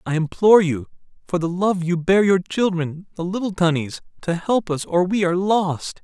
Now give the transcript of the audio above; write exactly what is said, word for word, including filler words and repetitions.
I implore you, for the love you bear your children, the little tunnies, to help us or we are lost."